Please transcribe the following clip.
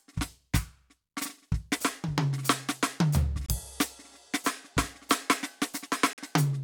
(no speech)